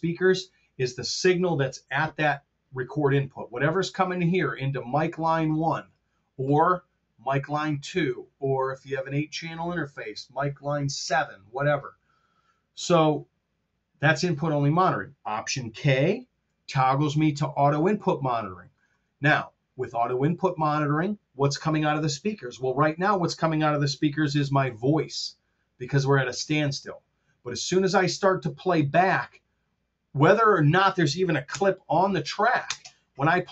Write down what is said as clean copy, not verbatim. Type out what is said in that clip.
speakers is the signal that's at that record input. Whatever's coming here into mic line 1 or mic line 2, or if you have an 8-channel interface, mic line 7, whatever. So that's input only monitoring. Option K toggles me to auto input monitoring. Now, with auto input monitoring, what's coming out of the speakers? Well, right now what's coming out of the speakers is my voice because we're at a standstill. But as soon as I start to play back, whether or not there's even a clip on the track, when I